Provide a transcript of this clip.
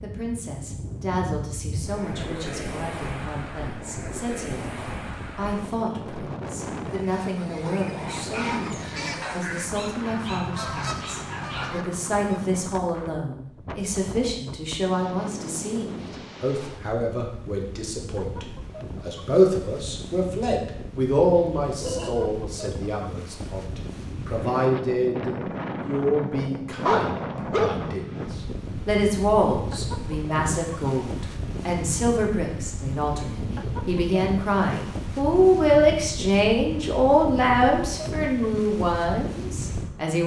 The princess, dazzled to see so much riches collected upon plants, said to him, "I thought, Prince, that nothing in the world was so beautiful as the Sultan my father's palace, but the sight of this hall alone is sufficient to show I was deceived." Both, however, were disappointed, as both of us were fled. "With all my soul," said the other's pontiff, "provided you'll be kind, Prince. Let its walls be massive gold, and silver bricks laid alternately." He began crying, "Who will exchange old lamps for new ones?" As he